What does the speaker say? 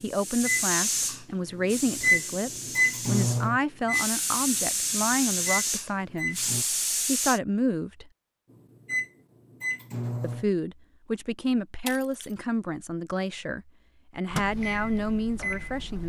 He opened the flask and was raising it to his lips when his eye fell on an object lying on the rock beside him. He thought it moved. The food, which became a perilous encumbrance on the glacier, and had now no means of refreshing himself.